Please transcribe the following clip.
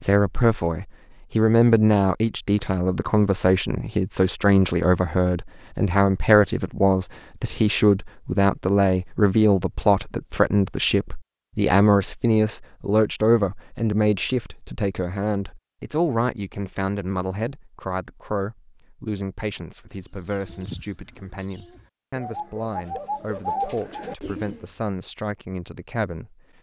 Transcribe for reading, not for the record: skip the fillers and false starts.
Sarah Purfoy. He remembered now each detail of the conversation he had so strangely overheard, and how imperative it was that he should, without delay, reveal the plot that threatened the ship. The amorous Phineas lurched over and made shift to take her hand. "It's all right, you confounded muddlehead," cried the Crow, losing patience with his perverse and stupid companion. Canvas blind over the port to prevent the sun striking into the cabin.